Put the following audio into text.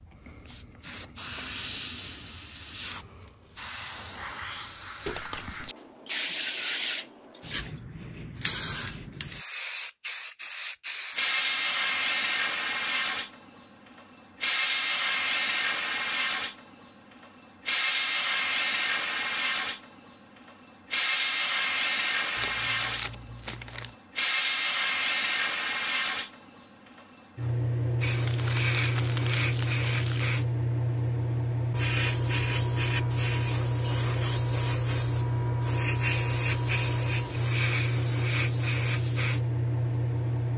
(no speech)